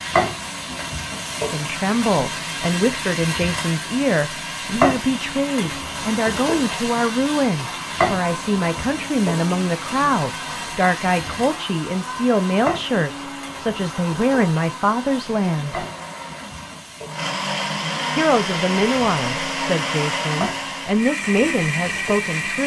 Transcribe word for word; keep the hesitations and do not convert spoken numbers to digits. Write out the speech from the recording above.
Then trembled and whispered in Jason's ear, "We are betrayed and are going to our ruin, for I see my countrymen among the crowd, dark-eyed Colchi in steel mail shirts, such as they wear in my father's land." "Heroes of the Minuai," said Jason, "and this maiden has spoken true.